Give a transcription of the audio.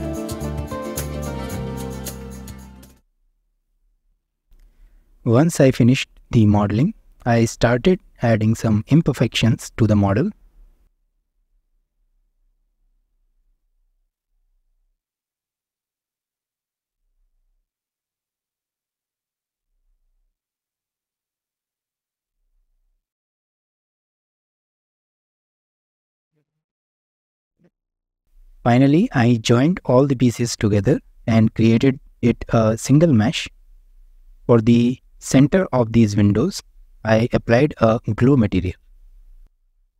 Once I finished the modeling, I started adding some imperfections to the model. Finally, I joined all the pieces together and created it a single mesh. For the center of these windows, I applied a glue material.